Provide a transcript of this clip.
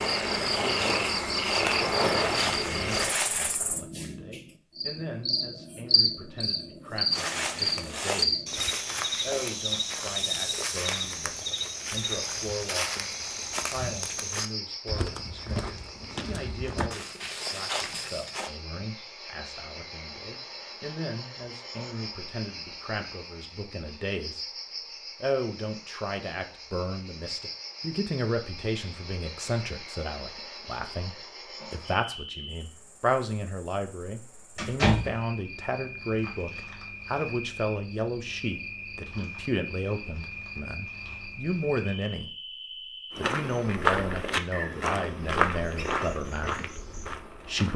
And then, as Amory pretended to be crafty and taking a daze, "Oh, don't try to act stern," enter a floor walker. Silence as he moves forward and smoking. "What's the idea of all this classic stuff, Amory?" asked Alec one day. And then, as Amory pretended to be cramped over his book in a daze, "Oh, don't try to act Byrne the mystic." "You're getting a reputation for being eccentric," said Alec, laughing. "If that's what you mean." Browsing in her library, Amory found a tattered gray book, out of which fell a yellow sheet that he impudently opened. "Then, you more than any. But you know me well enough to know that I'd never marry a clever man."